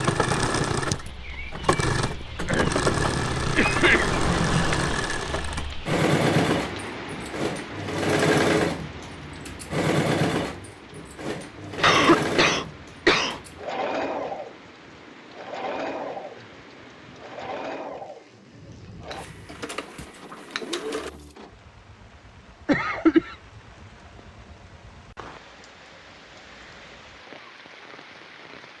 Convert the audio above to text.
(no speech)